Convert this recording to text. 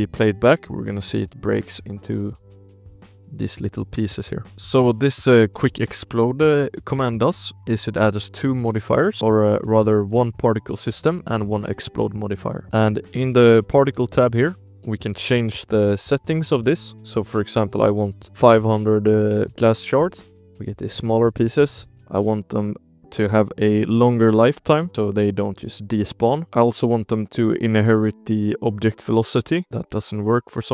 We play it back, we're gonna see it breaks into these little pieces here. So what this quick explode command does is it adds 2 modifiers, or rather 1 particle system and 1 explode modifier. And in the particle tab here, we can change the settings of this. So for example, I want 500 glass shards. We get these smaller pieces. I want them to have a longer lifetime, so they don't just despawn. I also want them to inherit the object velocity. That doesn't work for some